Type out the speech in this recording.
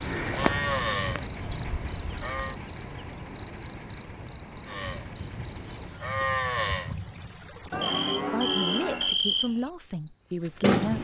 Bite her lip to keep from laughing. She was giving out